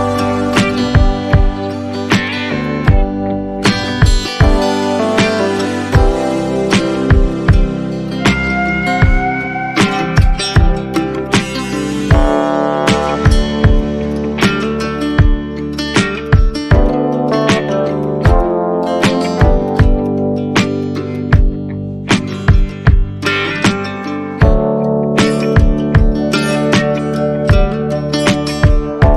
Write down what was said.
(no speech)